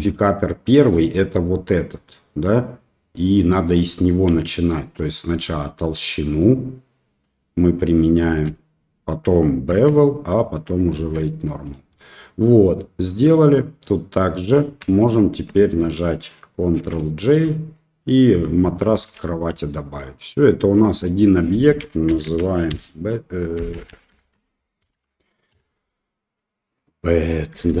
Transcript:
Идентификатор первый это вот этот, да, и надо и с него начинать. То есть сначала толщину мы применяем, потом bevel, а потом уже weight normal. Вот, сделали. Тут также можем теперь нажать Ctrl-J и матрас к кровати добавить. Все, это у нас один объект, bed, да?